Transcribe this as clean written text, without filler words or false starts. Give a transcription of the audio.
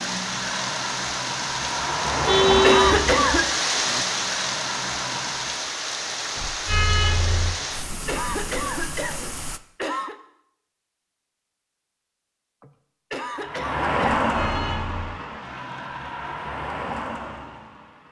(no speech)